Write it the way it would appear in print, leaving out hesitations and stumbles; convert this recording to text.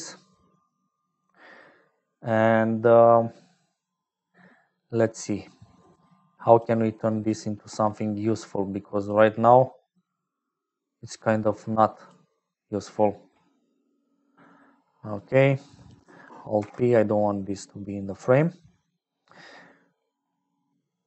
and let's see how can we turn this into something useful, because right now it's kind of not useful. Okay, Alt P, I don't want this to be in the frame.